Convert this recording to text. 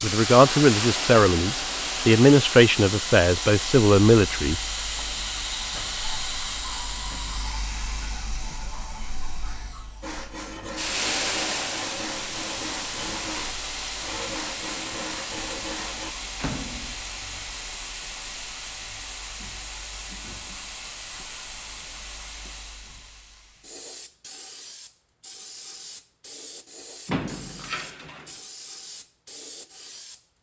With regard to religious ceremonies, the administration of affairs, both civil and military,